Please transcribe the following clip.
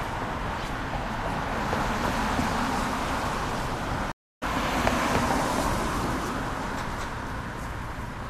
(no speech)